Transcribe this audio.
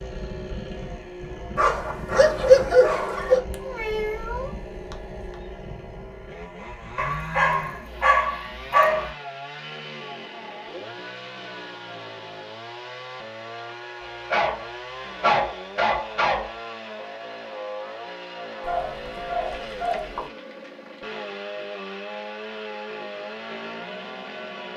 (no speech)